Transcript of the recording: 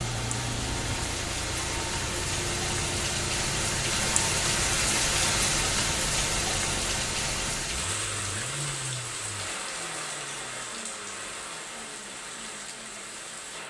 (no speech)